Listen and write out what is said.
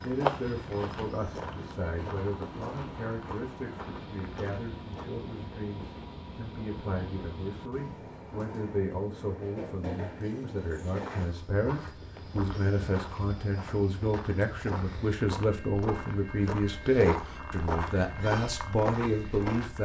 It is therefore for us to decide whether the common characteristics which we have gathered from children's dreams can be applied universally, whether they also hold for those dreams that are not transparent, whose manifest content shows no connection with wishes left over from the previous day. In that vast body of belief